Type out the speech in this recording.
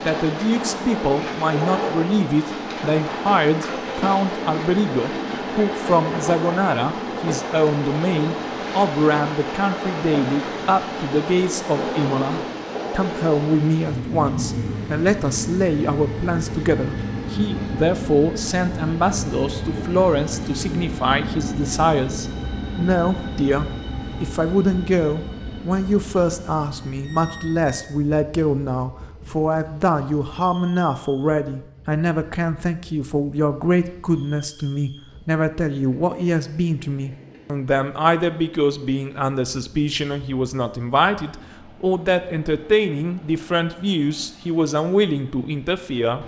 that the Duke's people might not relieve it, they hired Count Alberigo, who from Zagonara, his own domain, overran the country daily up to the gates of Imola. "Come home with me at once, and let us lay our plans together." He therefore sent ambassadors to Florence to signify his desires. "No, dear, if I wouldn't go when you first asked me, much less will I go now, for I have done you harm enough already. I never can thank you for your great goodness to me, never tell you what it has been to me." And then either because being under suspicion he was not invited, or that entertaining different views he was unwilling to interfere,